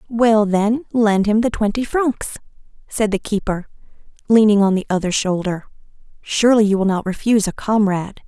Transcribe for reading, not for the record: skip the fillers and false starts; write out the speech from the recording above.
"Well then, lend him the 20 francs," said the keeper, leaning on the other shoulder. "Surely you will not refuse a comrade."